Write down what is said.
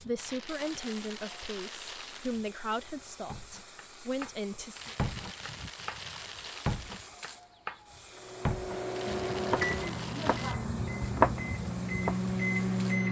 The superintendent of police, whom the crowd had stopped, went in to see.